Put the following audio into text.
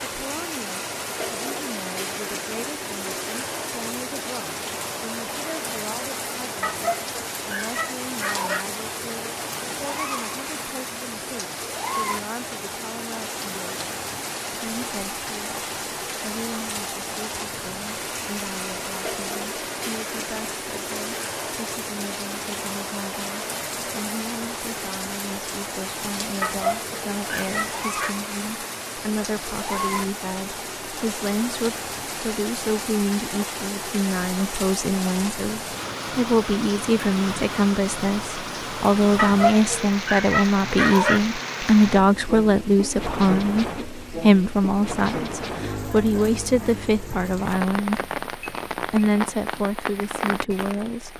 The colonials reunited with the greatest and distinct families of Rome, when the Peter's heraldic presence and Lycian majesty folded in 100 places in the city to the arms of the Ptolemaic invasion. In the century, everyone has the faith of God and value of baptism. He is the best of them, just as amazing as the Son of Mother. And he was founded as the firstborn Abel, the son of Er, his kinsman. Another property he had. His lands would produce opening equal to 9 opposing lances. It will be easy for me to compass this, although thou mayest think that it will not be easy. And the dogs were let loose upon him from all sides. But he wasted the 5th part of Ireland, and then set forth through the sea to Wales.